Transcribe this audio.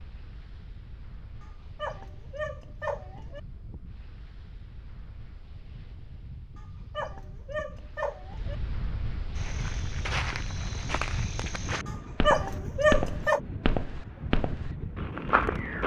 (no speech)